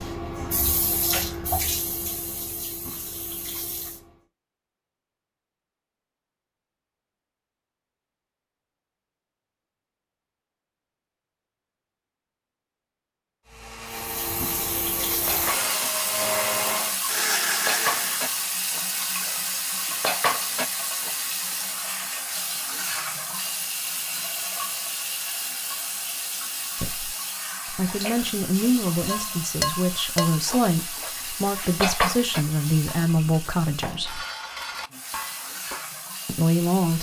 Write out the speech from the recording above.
I could mention innumerable instances which, although slight, mark the dispositions of these admirable cottagers. Long